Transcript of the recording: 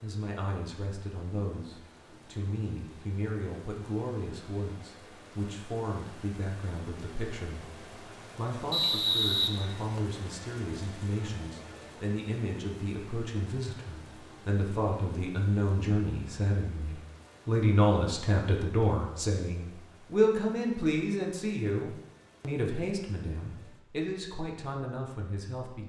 As my eyes rested on those, to me, funereal but glorious woods, which formed the background of the picture, my thoughts recurred to my father's mysterious intimations, and the image of the approaching visitor, and the thought of the unknown journey saddened me. Lady Knollys tapped at the door, saying, "Will come in, please, and see you." "Need of haste, madame. It is quite time enough when his health begins."